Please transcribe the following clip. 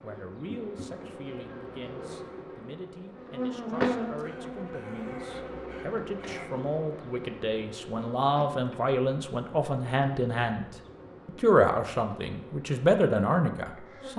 Where the real sex feeling begins, timidity and distrust are its companions. Heritage from old wicked days, when love and violence went often hand in hand. Cura or something, which is better than arnica.